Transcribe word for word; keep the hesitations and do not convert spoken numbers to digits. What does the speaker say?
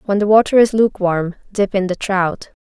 When the water is lukewarm, dip in the trout.